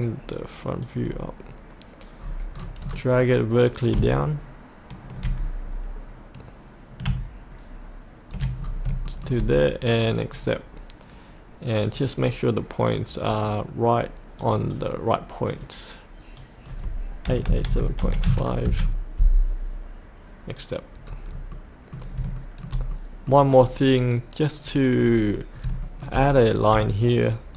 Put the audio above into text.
the front view up. Drag it vertically down. To there and accept. And just make sure the points are right on the right points. 887.5. Accept. One more thing, just to add a line here.